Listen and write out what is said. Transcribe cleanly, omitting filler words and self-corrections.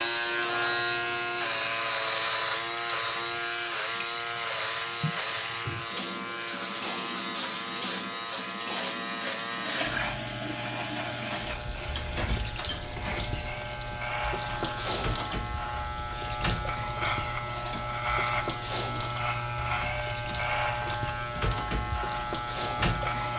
(no speech)